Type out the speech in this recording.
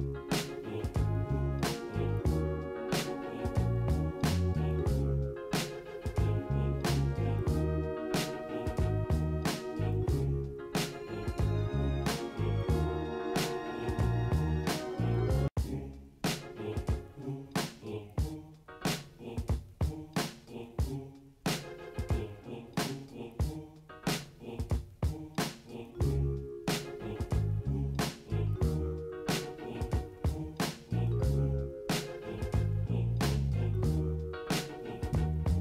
(no speech)